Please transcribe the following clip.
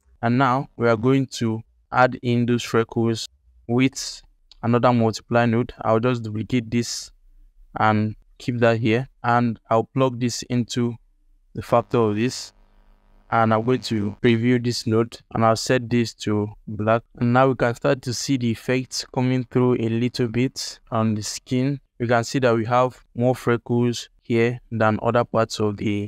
And now we are going to add in those freckles with another multiply node. I'll just duplicate this and keep that here, and I'll plug this into the factor of this, and I'm going to preview this node and I'll set this to black. And now we can start to see the effects coming through a little bit on the skin. We can see that we have more freckles here than other parts of the